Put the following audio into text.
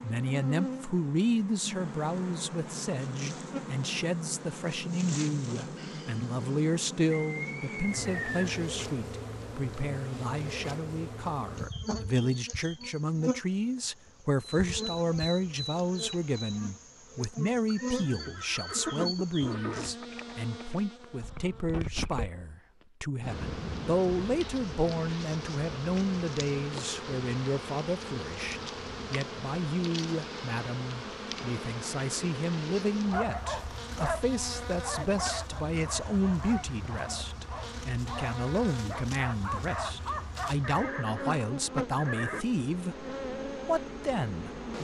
Many a nymph who wreathes her brows with sedge, and sheds the freshening dew, and lovelier still, the pensive pleasure sweet, prepare thy shadowy car, the village church among the trees, where first our marriage vows were given, with merry peals shall swell the breeze, and point with taper spire to heaven. Though later born and to have known the days wherein your father flourished, yet by you, madam, methinks I see him living yet, a face that's best by its own beauty dressed, and can alone command the rest. I doubt not whiles but thou may thieve. What then?